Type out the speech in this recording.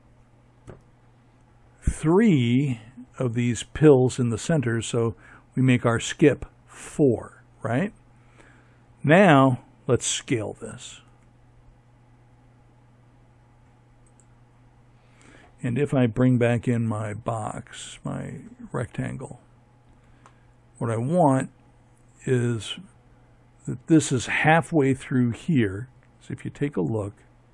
3 of these pills in the center, so we make our skip 4, right? Now, let's scale this. And if I bring back in my box, my rectangle, what I want is that this is halfway through here. So if you take a look,